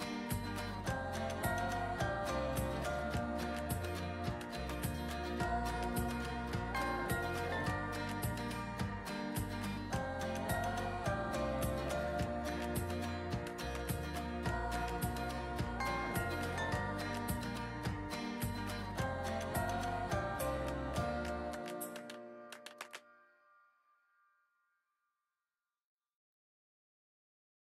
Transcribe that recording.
(no speech)